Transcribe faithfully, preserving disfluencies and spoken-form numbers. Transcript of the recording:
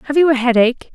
Have you a headache?